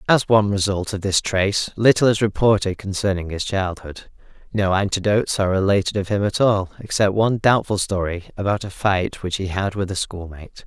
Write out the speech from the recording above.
As one result of this trace, little is reported concerning his childhood. No anecdotes are related of him at all, except one doubtful story about a fight which he had with a schoolmate.